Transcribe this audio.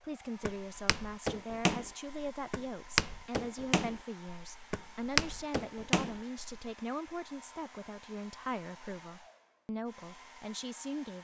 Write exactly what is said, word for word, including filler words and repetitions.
Please consider yourself master there as truly as at the Oaks, and as you have been for years, and understand that your daughter means to take no important step without your entire approval. Noble, and she soon gave